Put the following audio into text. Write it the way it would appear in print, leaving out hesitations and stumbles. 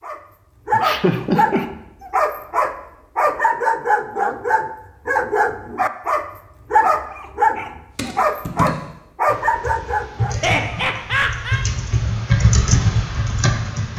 (no speech)